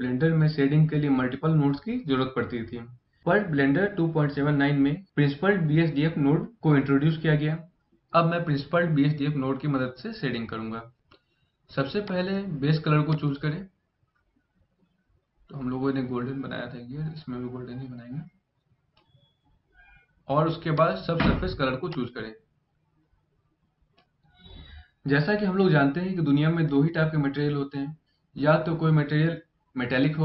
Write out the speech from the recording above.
Blender में shading के लिए मल्टीपल नोड्स की जरूरत पड़ती थी। पर ब्लेंडर 2.79 में प्रिंसिपल्ड BSDF नोड को इंट्रोड्यूस किया गया। अब मैं प्रिंसिपल्ड BSDF नोड की मदद से शेडिंग करूंगा। सबसे पहले बेस कलर को चूज करें। तो हम लोगों ने गोल्डन बनाया था ये, इसमें भी गोल्डन ही बनाएंगे। और उसके बाद सब सरफेस कलर को चूज करें। जैसा कि हम लोग जानते हैं कि दुनिया में दो ही टाइप के मटेरियल होते हैं, या तो कोई मटेरियल मेटेलिक